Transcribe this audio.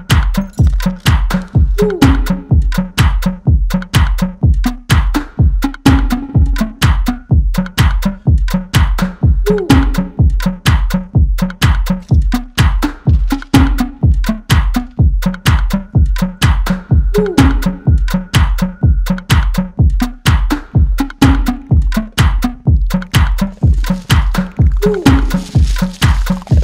(no speech)